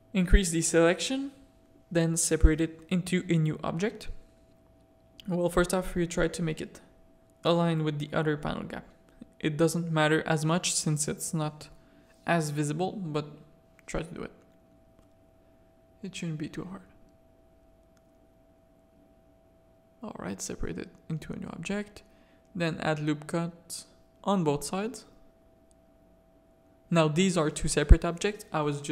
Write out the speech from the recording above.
Increase the selection, then separate it into a new object. Well, first off, we try to make it align with the other panel gap. It doesn't matter as much since it's not as visible, but try to do it. It shouldn't be too hard. Alright, separate it into a new object. Then add loop cuts on both sides. Now these are two separate objects. I was just